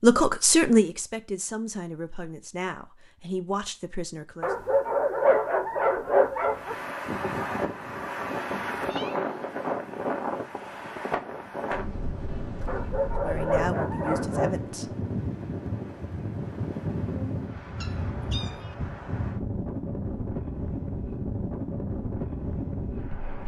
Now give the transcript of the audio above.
Lecoq certainly expected some sign of repugnance now, and he watched the prisoner closely. Murray now will be used as evidence.